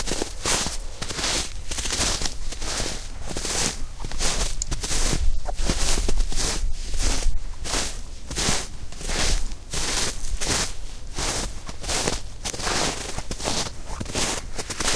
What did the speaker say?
(no speech)